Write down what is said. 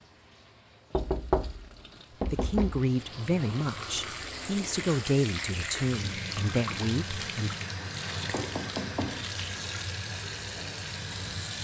The king grieved very much. He used to go daily to the tomb, and there weep and